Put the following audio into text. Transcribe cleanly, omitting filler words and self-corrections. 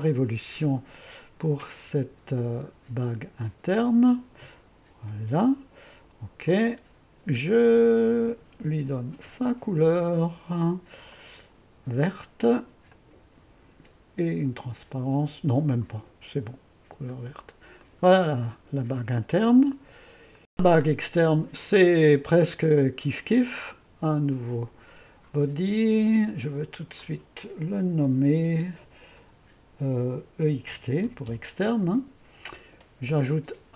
révolution pour cette bague interne. Voilà. Ok. Je lui donne sa couleur verte et une transparence. Non, même pas. C'est bon. Couleur verte. Voilà la bague interne. La bague externe, c'est presque kiff-kiff. Un nouveau body. Je veux tout de suite le nommer EXT pour externe. J'ajoute